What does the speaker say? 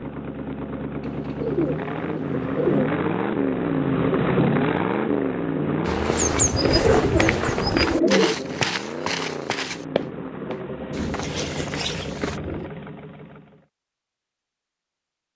(no speech)